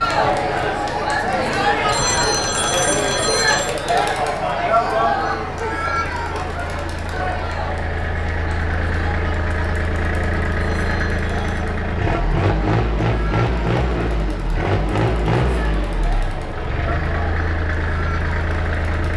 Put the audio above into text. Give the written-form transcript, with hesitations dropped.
(no speech)